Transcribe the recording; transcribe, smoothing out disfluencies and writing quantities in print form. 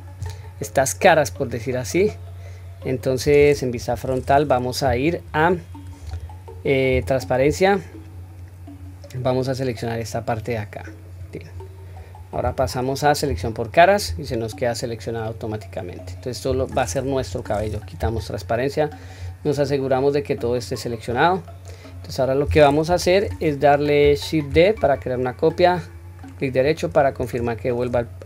estas caras, por decir así. Entonces en vista frontal vamos a ir a transparencia, vamos a seleccionar esta parte de acá. Bien. Ahora pasamos a selección por caras y se nos queda seleccionado automáticamente. Entonces esto va a ser nuestro cabello. Quitamos transparencia, nos aseguramos de que todo esté seleccionado. Entonces ahora lo que vamos a hacer es darle Shift D para crear una copia, clic derecho para confirmar que vuelva